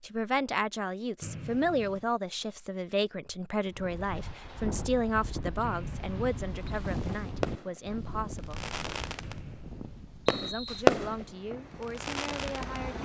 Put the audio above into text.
to prevent agile youths, familiar with all the shifts of a vagrant and predatory life, from stealing off to the bogs and woods under cover of the night was impossible. Does Uncle Joe belong to you, or is he merely a hired